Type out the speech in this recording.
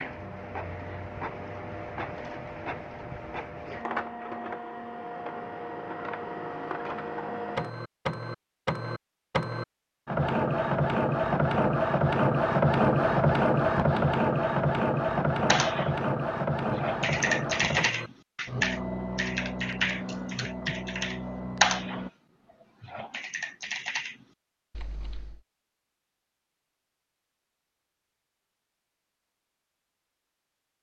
(no speech)